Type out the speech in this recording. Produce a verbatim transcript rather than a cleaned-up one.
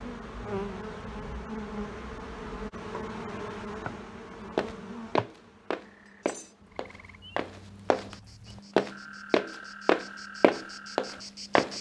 (no speech)